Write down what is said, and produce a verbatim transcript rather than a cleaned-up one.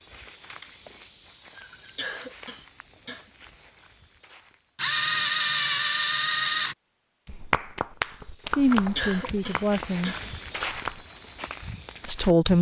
seeming to entreat a blessing, told him